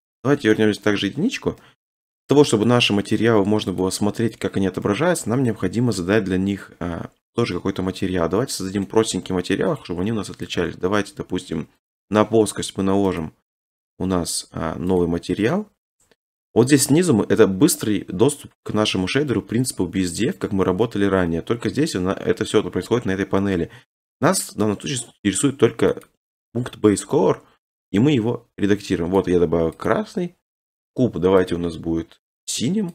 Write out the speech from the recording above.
Давайте вернемся также единичку. Для того, чтобы наши материалы можно было смотреть, как они отображаются, нам необходимо задать для них тоже какой-то материал. Давайте создадим простенький материал, чтобы они у нас отличались. Давайте, допустим, на плоскость мы наложим у нас новый материал. Вот здесь снизу это быстрый доступ к нашему шейдеру принципу BSDF, как мы работали ранее. Только здесь это все происходит на этой панели. Нас в данном случае интересует только пункт Base Color, и мы его редактируем. Вот я добавил красный. Куб давайте у нас будет синим.